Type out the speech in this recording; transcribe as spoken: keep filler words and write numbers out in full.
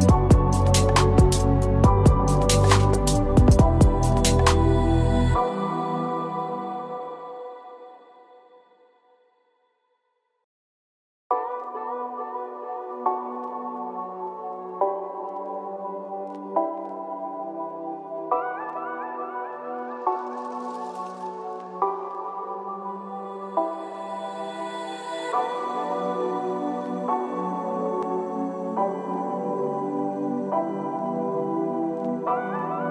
(no speech)